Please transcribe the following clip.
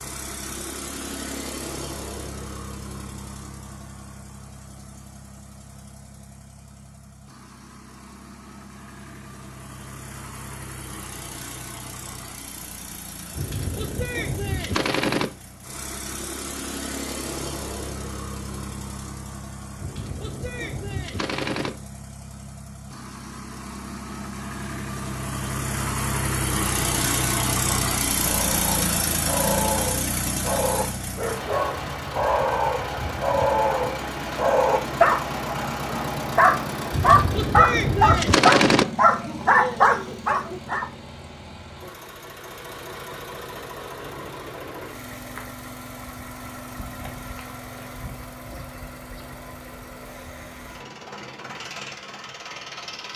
(no speech)